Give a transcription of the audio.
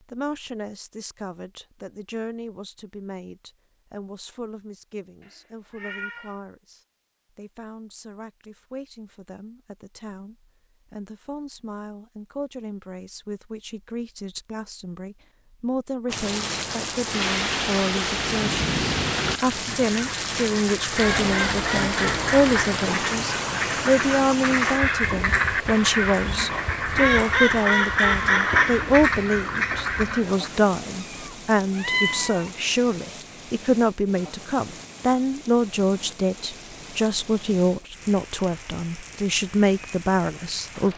The Marchioness discovered that the journey was to be made, and was full of misgivings and full of inquiries. They found Sir Ratcliffe waiting for them at the town, and the fond smile and cordial embrace with which he greeted Glastonbury more than repaid that good man for all his exertions. After dinner, during which Ferdinand recounted all his adventures, Lady Armine invited him, when she rose, to walk with her in the garden. They all believed that he was dying, and, if so, surely he could not be made to come. Then Lord George did just what he ought not to have done. They should make the Baroness, or